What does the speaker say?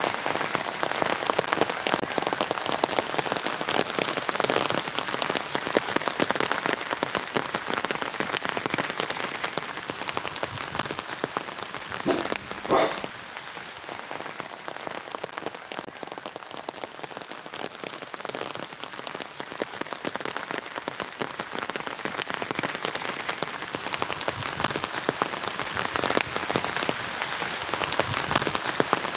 (no speech)